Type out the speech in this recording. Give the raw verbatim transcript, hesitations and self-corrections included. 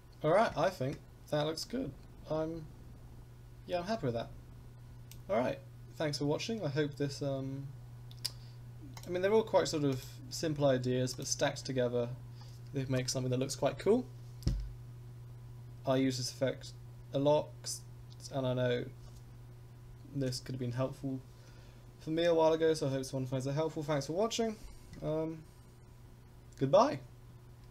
Alright, I think that looks good. I'm, yeah, I'm happy with that. Alright, thanks for watching. I hope this, um, I mean, they're all quite sort of simple ideas, but stacked together they make something that looks quite cool. I use this effect a lot, and I know this could have been helpful for me a while ago, so I hope someone finds it helpful. Thanks for watching. Um, goodbye.